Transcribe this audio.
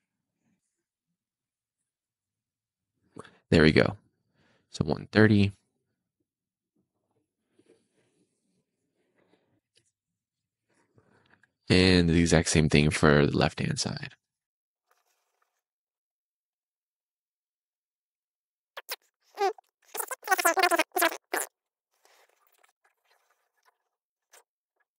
There we go. So 130. And the exact same thing for the left-hand side.